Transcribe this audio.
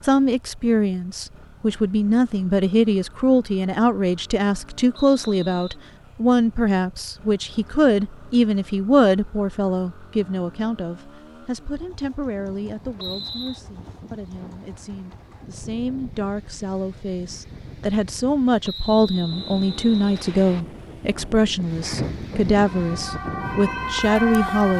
some experience, which would be nothing but a hideous cruelty and outrage to ask too closely about, one, perhaps, which he could, even if he would, poor fellow, give no account of, has put him temporarily at the world's mercy. But at him, it seemed, the same dark, sallow face that had so much appalled him only 2 nights ago, expressionless, cadaverous, with shadowy hollow